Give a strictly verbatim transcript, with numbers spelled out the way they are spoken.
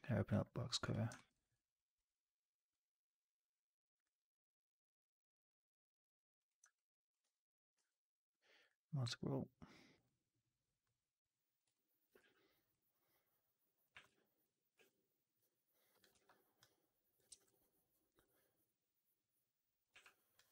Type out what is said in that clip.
Open up box cover. Mask roll.